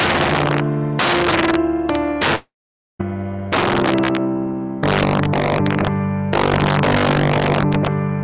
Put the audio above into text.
(no speech)